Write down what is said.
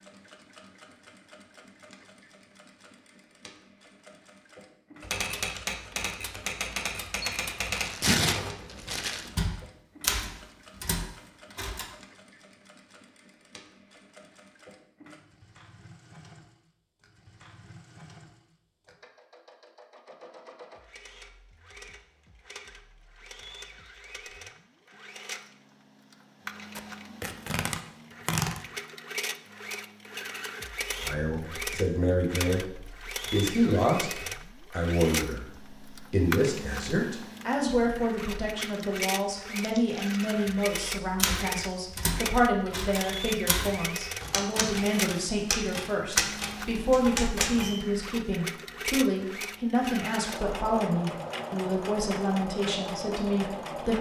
Said Mary Grant. Is he lost, I wonder, in this desert? As were for the protection of the walls, many and many moats surround the castles, the part in which they are figured forms. Our Lord demanded of St. Peter first, before he took the keys into his keeping. Truly, he nothing asked but follow me. And with a voice of lamentation said to me,